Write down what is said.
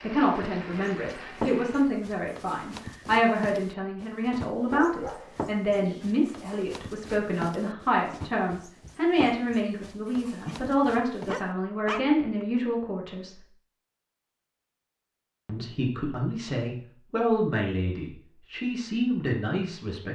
I cannot pretend to remember it, but it was something very fine. I overheard him telling Henrietta all about it, and then Miss Elliot was spoken of in the highest terms. Henrietta remained with Louisa, but all the rest of the family were again in their usual quarters. And he could only say, "Well, my lady, she seemed a nice, respectable